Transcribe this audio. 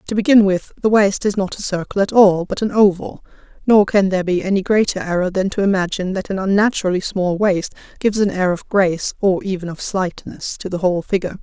To begin with, the West is not a circle at all, but an oval, nor can there be any greater error than to imagine that an unnaturally small waist gives an air of grace, or even of slightness, to the whole figure.